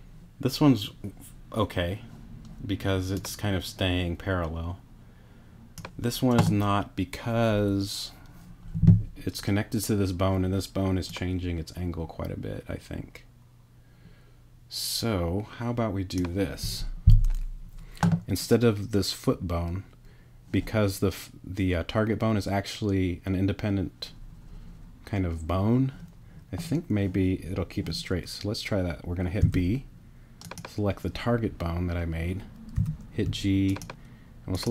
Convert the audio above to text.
This one's okay because it's kind of staying parallel. This one is not because it's connected to this bone, and this bone is changing its angle quite a bit, I think. So how about we do this? Instead of this foot bone, because the target bone is actually an independent kind of bone, I think maybe it'll keep it straight. So let's try that. We're going to hit B, select the target bone that I made, hit G, and we'll select